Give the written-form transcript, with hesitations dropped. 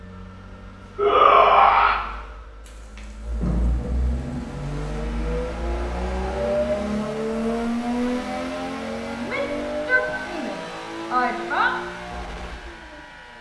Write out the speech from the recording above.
(no speech)